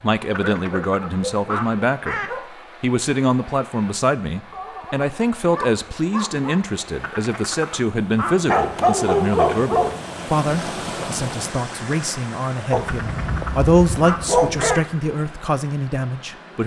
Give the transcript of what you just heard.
Mike evidently regarded himself as my backer. He was sitting on the platform beside me, and I think felt as pleased and interested as if the Setu had been physical instead of merely verbal. Father, he sent his thoughts racing on ahead of him. Are those lights which are striking the earth causing any damage? But